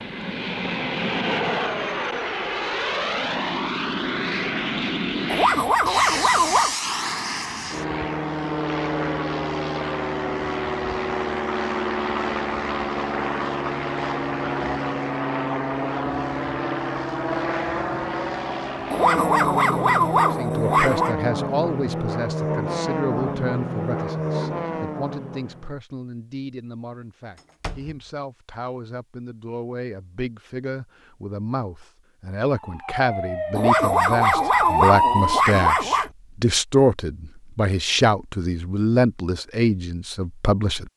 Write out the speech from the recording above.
To a purse that has always possessed a considerable turn for reticence, that wanted things personal indeed in the modern fact. He himself towers up in the doorway, a big figure with a mouth, an eloquent cavity beneath a vast black mustache, distorted by his shout to these relentless agents of publicity.